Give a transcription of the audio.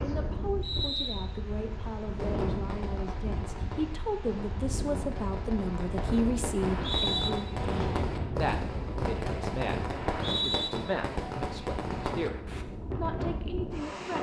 When the poet pointed out the great pile of letters lying on his desk, he told them that this was about the number that he received every day. That, because math, math, is what he's doing. Not take anything